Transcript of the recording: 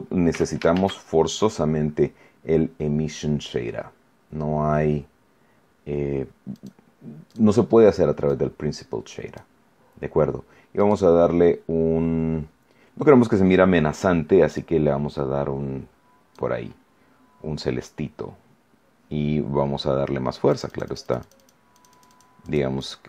necesitamos forzosamente el emission shader. No se puede hacer a través del principal shader. ¿De acuerdo? Y vamos a darle no queremos que se mire amenazante, así que le vamos a dar por ahí, un celestito. Y vamos a darle más fuerza, claro está. Digamos